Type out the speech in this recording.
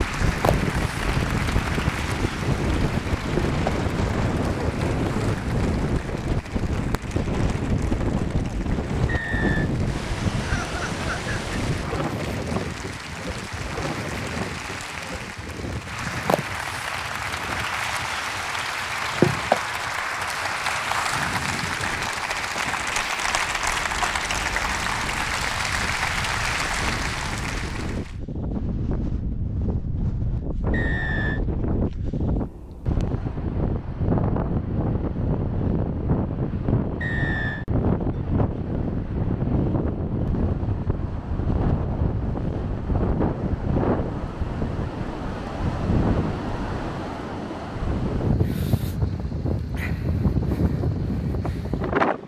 (no speech)